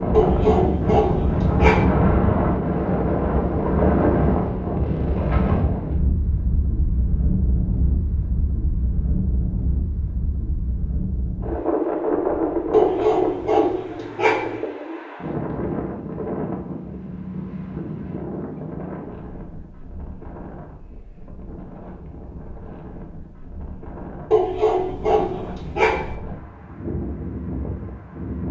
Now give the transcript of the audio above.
(no speech)